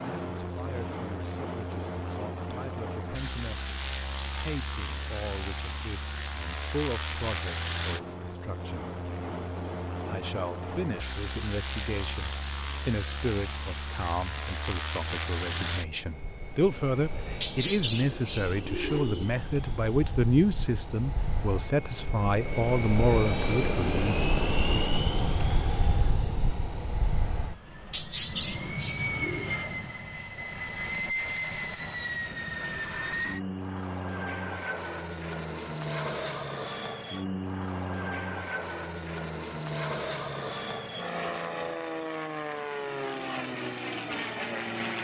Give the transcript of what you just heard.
inspired works, which is also the title of the pentamer, hating all which exists and full of projects for its destruction. I shall finish this investigation in a spirit of calm and philosophical resignation. Still further, it is necessary to show the method by which the new system will satisfy all the moral and political needs of the people.